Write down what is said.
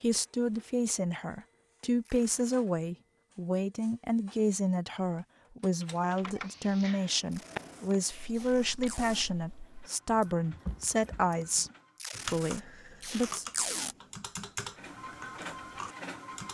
He stood facing her, 2 paces away, waiting and gazing at her with wild determination, with feverishly passionate, stubborn, set eyes. Fully. But